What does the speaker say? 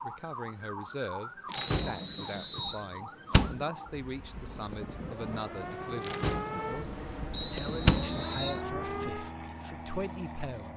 Recovering her reserve, she sat without replying, and thus they reached the summit of another declivity. Tell her you shall hire it for a £50, for £20.